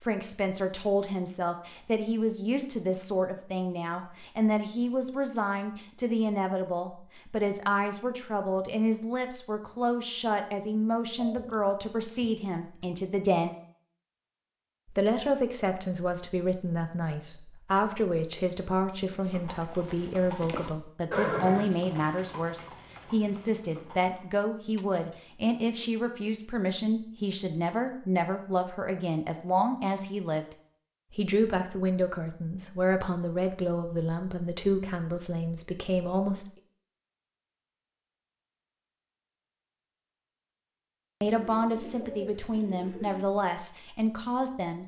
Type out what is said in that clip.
Frank Spencer told himself that he was used to this sort of thing now, and that he was resigned to the inevitable. But his eyes were troubled, and his lips were closed shut as he motioned the girl to precede him into the den. The letter of acceptance was to be written that night, after which his departure from Hintock would be irrevocable. But this only made matters worse. He insisted that go he would, and if she refused permission, he should never love her again as long as he lived. He drew back the window curtains, whereupon the red glow of the lamp and the 2 candle flames became almost made a bond of sympathy between them, nevertheless, and caused them